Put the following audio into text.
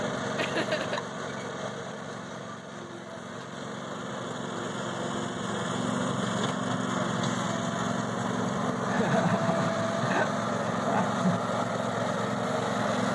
(no speech)